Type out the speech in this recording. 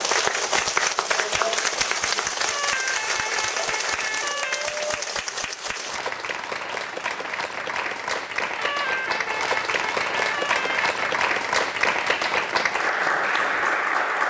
(no speech)